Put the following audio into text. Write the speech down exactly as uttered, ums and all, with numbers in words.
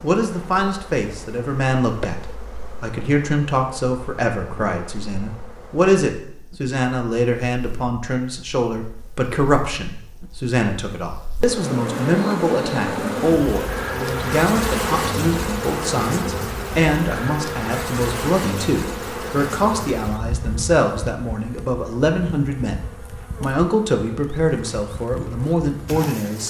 What is the finest face that ever man looked at? I could hear Trim talk so forever, cried Susanna. What is it? Susanna laid her hand upon Trim's shoulder. But corruption. Susanna took it off. This was the most memorable attack in the whole war. It was gallant and obstinate on both sides, and, I must add, the most bloody too, for it cost the Allies themselves that morning above eleven hundred men. My Uncle Toby prepared himself for it with a more than ordinary